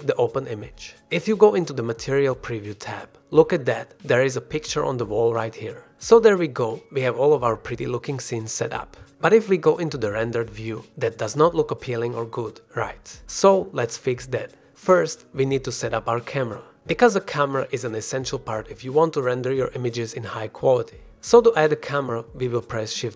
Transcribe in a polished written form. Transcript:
the open image. If you go into the material preview tab, look at that, there is a picture on the wall right here. So there we go, we have all of our pretty looking scenes set up. But if we go into the rendered view, that does not look appealing or good, right? So let's fix that. First, we need to set up our camera, because a camera is an essential part if you want to render your images in high quality. So to add a camera, we will press Shift+.